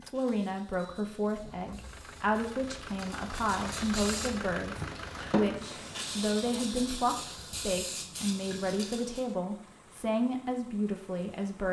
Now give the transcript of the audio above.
Florina broke her 4th egg, out of which came a pie composed of birds, which, though they had been plucked, baked, and made ready for the table, sang as beautifully as birds